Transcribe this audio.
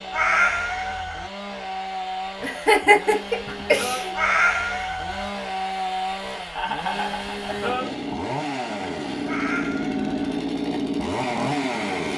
(no speech)